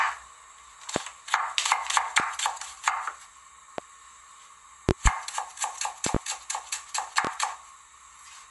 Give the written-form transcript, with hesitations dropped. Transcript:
(no speech)